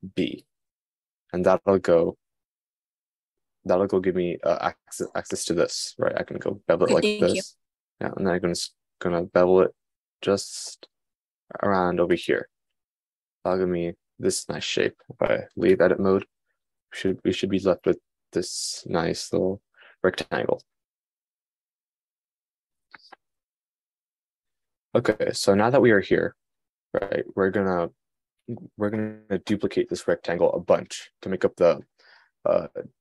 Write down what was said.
B, and that'll go give me access to this, right? I can go bevel it like this. Yeah, and then I'm gonna bevel it just around over here. That'll give me this nice shape. If I leave edit mode, we should be left with this nice little rectangle. Okay, so now that we are here, right, we're gonna duplicate this rectangle a bunch to make up the